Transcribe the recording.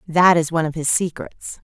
That is one of his secrets.